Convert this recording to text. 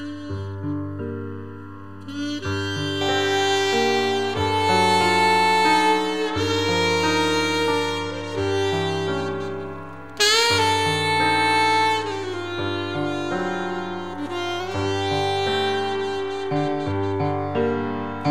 (no speech)